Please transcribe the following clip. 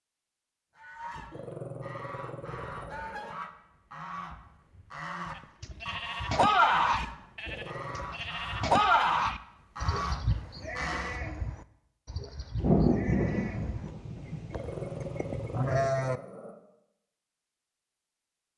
(no speech)